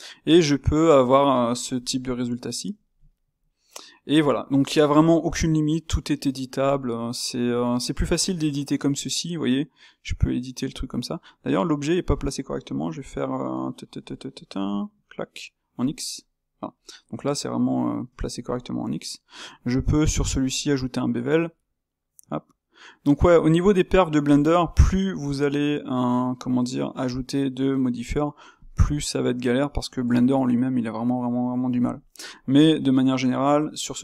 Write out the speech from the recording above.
et je peux avoir ce type de résultat-ci. Et voilà, donc il n'y a vraiment aucune limite, tout est éditable, c'est plus facile d'éditer comme ceci, vous voyez, je peux éditer le truc comme ça. D'ailleurs l'objet est pas placé correctement, je vais faire clac, en X. Voilà. Donc là c'est vraiment placé correctement en X. Je peux sur celui-ci ajouter un bevel. Hop. Donc ouais, au niveau des perfs de Blender, plus vous allez ajouter de modifiers, plus ça va être galère parce que Blender en lui-même il a vraiment du mal. Mais de manière générale, sur ce